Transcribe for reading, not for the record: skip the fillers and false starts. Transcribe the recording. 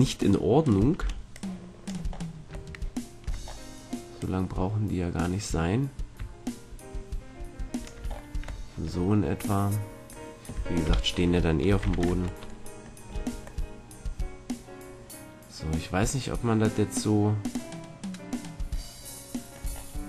nicht in Ordnung. So lang brauchen die ja gar nicht sein. So in etwa. Wie gesagt, stehen ja dann eh auf dem Boden. So, ich weiß nicht, ob man das jetzt so